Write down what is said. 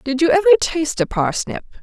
Did you ever taste a parsnip?